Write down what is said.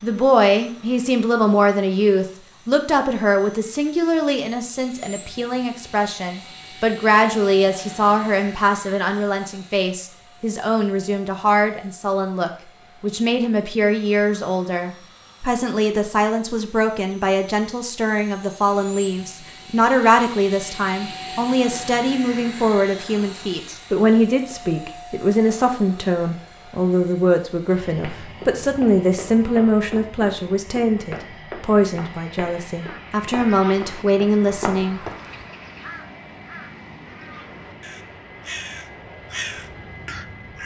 The boy, he seemed little more than a youth, looked up at her with a singularly innocent and appealing expression, but gradually, as he saw her impassive and unrelenting face, his own resumed a hard and sullen look, which made him appear years older. Presently the silence was broken by a gentle stirring of the fallen leaves, not erratically this time, only a steady moving forward of human feet. But when he did speak, it was in a softened tone, although the words were gruff enough. But suddenly this simple emotion of pleasure was tainted, poisoned by jealousy. After a moment, waiting and listening,